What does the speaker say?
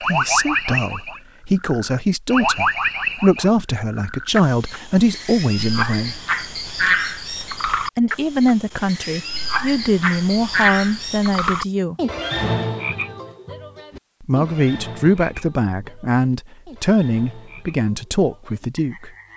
He's so dull. He calls her his daughter, looks after her like a child, and is always in the way. And even in the country, you did me more harm than I did you. Marguerite drew back the bag and, turning, began to talk with the Duke.